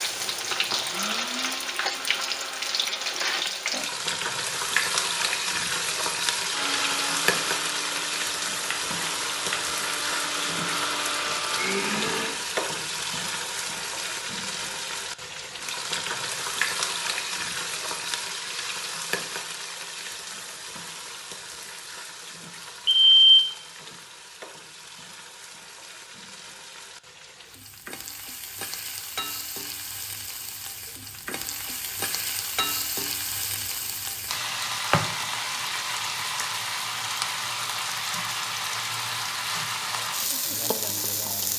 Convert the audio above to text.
(no speech)